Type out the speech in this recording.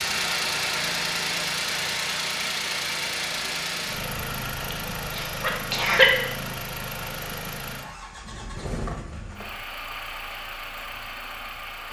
(no speech)